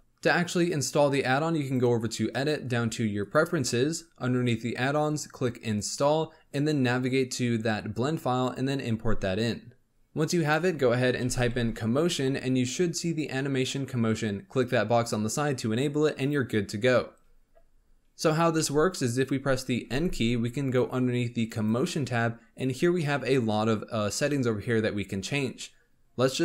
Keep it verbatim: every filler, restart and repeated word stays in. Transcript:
To actually install the add-on, you can go over to Edit, down to your Preferences. Underneath the add-ons, click Install, and then navigate to that blend file and then import that in. Once you have it, go ahead and type in Commotion, and you should see the animation Commotion. Click that box on the side to enable it, and you're good to go. So how this works is if we press the N key, we can go underneath the Commotion tab, and here we have a lot of uh, settings over here that we can change. Let's just